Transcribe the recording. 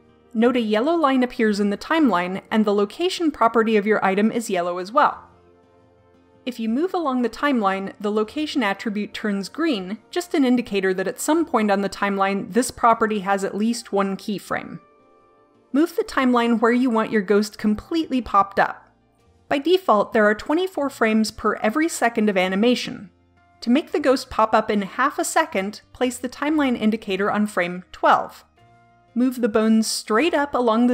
Note a yellow line appears in the timeline, and the location property of your item is yellow as well. If you move along the timeline, the location attribute turns green, just an indicator that at some point on the timeline, this property has at least one keyframe. Move the timeline where you want your ghost completely popped up. By default, there are 24 frames per every second of animation. To make the ghost pop up in half a second, place the timeline indicator on frame 12. Move the bones straight up along the